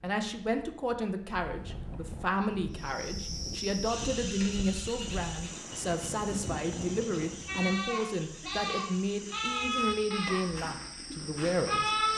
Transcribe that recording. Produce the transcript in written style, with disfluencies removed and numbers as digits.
And as she went to court in the carriage, the family carriage, she adopted a demeanor so grand, self-satisfied, deliberate, and imposing that it made even Lady Jane laugh to the wearers.